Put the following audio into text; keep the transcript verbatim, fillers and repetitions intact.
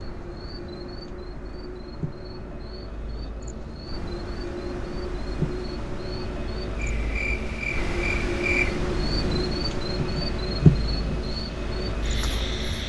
(no speech)